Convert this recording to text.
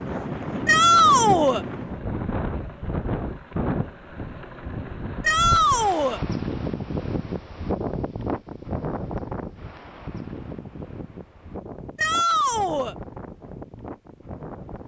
No! No! No!